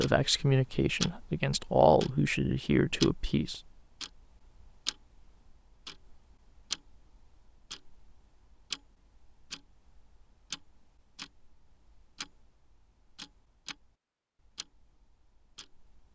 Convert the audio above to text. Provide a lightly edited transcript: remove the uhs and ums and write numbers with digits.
of excommunication against all who should adhere to a peace.